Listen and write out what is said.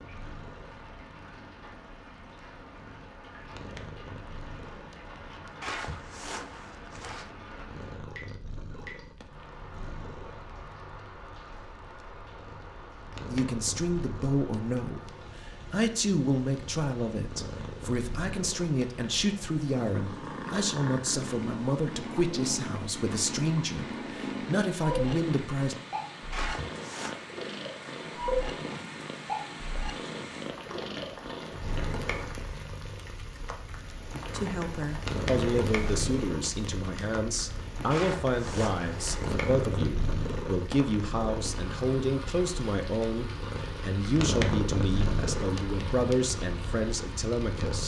You can string the bow or no. I too will make trial of it, for if I can string it and shoot through the iron, I shall not suffer my mother to quit this house with a stranger, not if I can win the prize. To help her. I'll deliver the suitors into my hands. I will find wives for both of you, will give you house and holding close to my own, and you shall be to me as though you were brothers and friends of Telemachus.